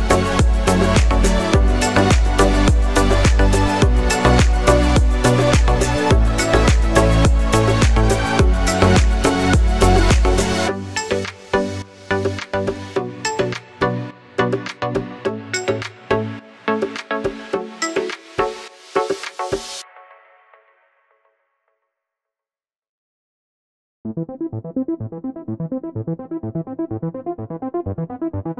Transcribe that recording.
(no speech)